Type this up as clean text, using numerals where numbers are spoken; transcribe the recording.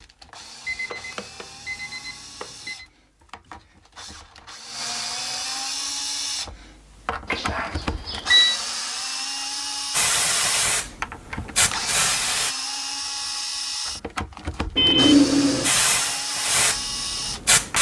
(no speech)